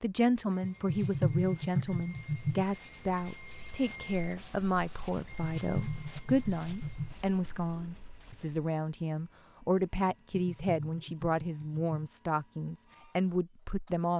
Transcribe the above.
The gentleman, for he was a real gentleman, gasped out, "Take care of my poor Fido. Good night," and was gone. Around him, or to pat Kitty's head when she brought his warm stockings and would put them on